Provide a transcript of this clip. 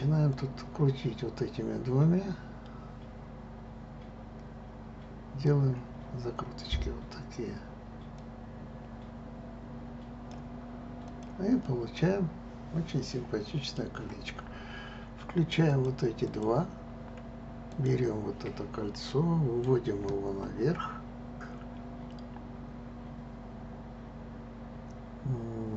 Начинаем тут крутить вот этими двумя. Делаем закруточки вот такие. И получаем очень симпатичное колечко. Включаем вот эти два. Берем вот это кольцо, выводим его наверх.